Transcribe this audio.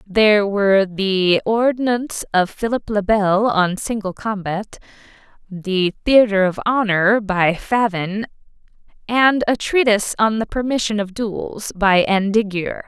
There were the Ordnance of Philip le Bel on single combat, the Theatre of Honor by Favin, and a treatise on the permission of duels by Andiguier.